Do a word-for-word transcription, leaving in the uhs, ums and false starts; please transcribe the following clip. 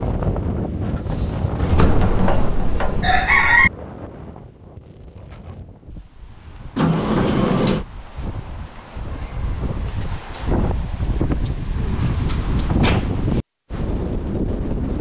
(no speech)